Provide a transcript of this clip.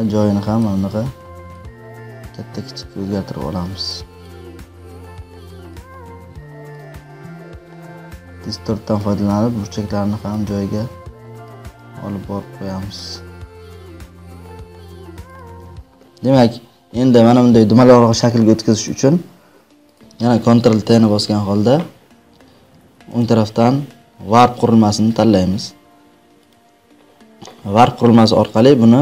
Joyini ham mana bunaqa katta-kichikka o'zgartirib olamiz. Distortdan foydalanib burchaklarni ham joyiga olib borib qo'yamiz. Demak, endi mana bunday dumalarga shaklga o'tkazish uchun yana Ctrl T ni bosgan holda o'ng tarafdan warp qurilmasini tanlaymiz. Warp qurilmasi orqali buni